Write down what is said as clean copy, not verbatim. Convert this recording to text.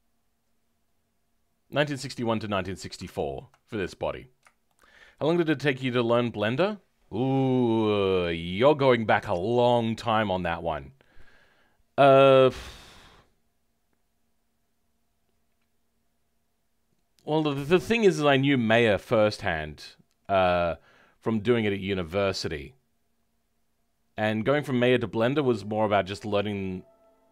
1961 to 1964 for this body. How long did it take you to learn Blender? Ooh, you're going back a long time on that one. Well, the thing is I knew Maya firsthand from doing it at university. And going from Maya to Blender was more about just learning